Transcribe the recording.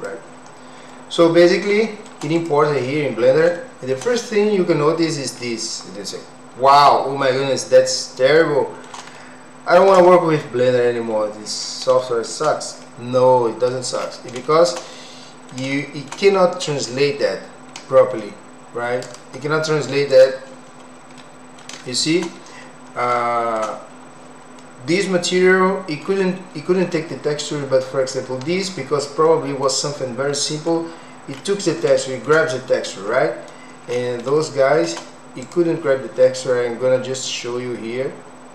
Right. So basically, it imports it here in Blender, and the first thing you can notice is this. You can say, wow, oh my goodness, that's terrible. I don't want to work with Blender anymore. This software sucks. No, it doesn't suck. Because it cannot translate that properly, right? It cannot translate that. You see, this material, it couldn't take the texture, but for example this, because probably was something very simple, it took the texture, it grabs the texture, right? And those guys, it couldn't grab the texture. I'm gonna just show you here.